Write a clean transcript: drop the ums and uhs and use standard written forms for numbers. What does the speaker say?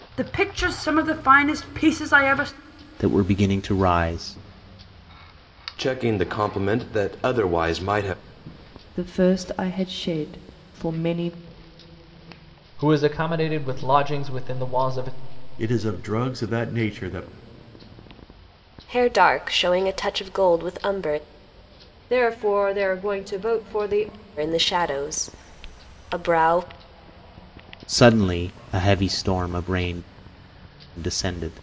The picture's some of the finest pieces I ever... that were beginning to rise. Checking the compliment that otherwise might have... The first I had shed for many... Who is accommodated with lodgings within the walls of it. It is of drugs of that nature that... Hair dark, showing a touch of gold with umber. Therefore they are going to vote for the... in the shadows. A brow... Suddenly, a heavy storm of rain descended.